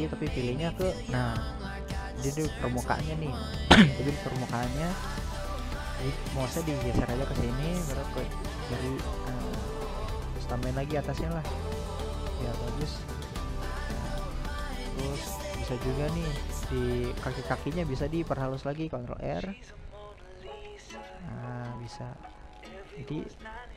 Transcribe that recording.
tapi pilihnya ke jadi permukaannya nih. Jadi permukaannya mouse digeser aja ke sini, baru ke dari tambahin lagi atasnya lah biar bagus. Terus bisa juga nih di kaki-kakinya bisa diperhalus lagi, Ctrl R. Bisa. Jadi